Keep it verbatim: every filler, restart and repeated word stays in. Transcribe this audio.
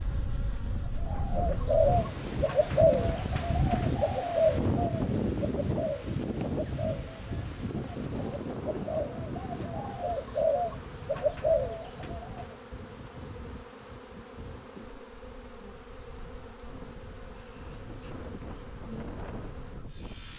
(no speech)